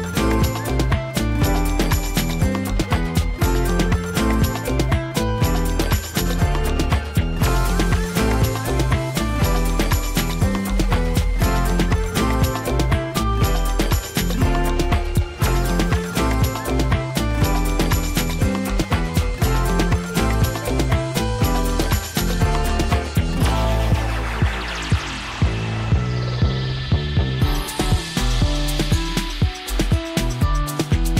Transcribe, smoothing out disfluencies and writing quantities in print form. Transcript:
(no speech)